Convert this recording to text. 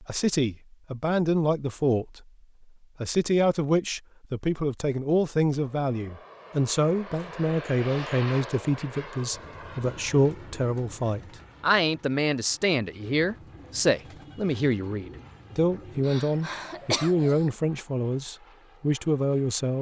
A city, abandoned like the fort. A city out of which the people have taken all things of value. And so, back to Maracaibo came those defeated victors of that short, terrible fight. I ain't the man to stand it, you hear? Say, let me hear you read. Still, he went on, if you and your own French followers wish to avail yourselves